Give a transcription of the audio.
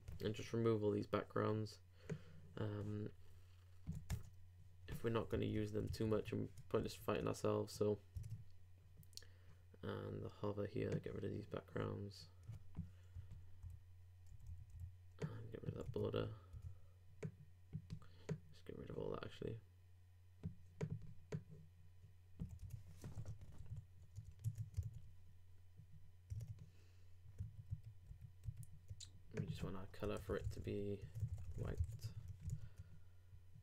and just remove all these backgrounds if we're not going to use them too much and probably just fighting ourselves. So, and the hover here, get rid of these backgrounds and get rid of that border. Just get rid of all that actually. We just want our color for it to be white.